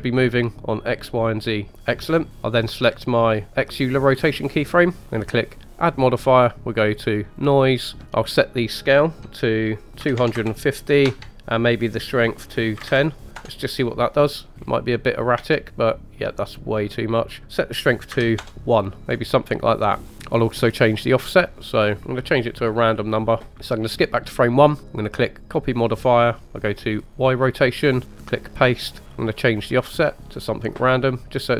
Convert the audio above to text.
be moving on X, Y and Z. Excellent. I'll then select my XU rotation keyframe. I'm going to click Add Modifier. We'll go to Noise. I'll set the scale to 250 and maybe the strength to 10. Let's just see what that does. It might be a bit erratic, but yeah, that's way too much. Set the strength to 1, maybe something like that. I'll also change the offset, so I'm going to change it to a random number. So I'm going to skip back to frame 1. I'm going to click Copy Modifier. I'll go to Y rotation, click Paste. I'm going to change the offset to something random, just so